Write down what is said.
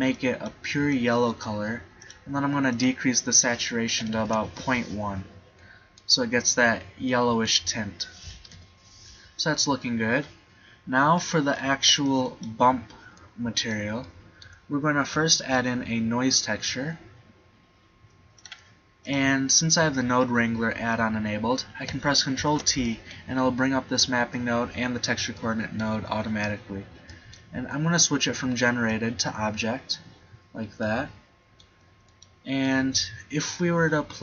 make it a pure yellow color, and then I'm going to decrease the saturation to about 0.1 so it gets that yellowish tint. So that's looking good. Now for the actual bump material, we're going to first add in a noise texture, and since I have the Node Wrangler add-on enabled, I can press Ctrl-T and it'll bring up this mapping node and the texture coordinate node automatically. And I'm going to switch it from generated to object like that. And if we were to